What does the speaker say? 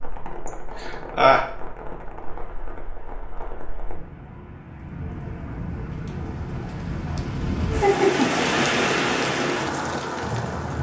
Ah.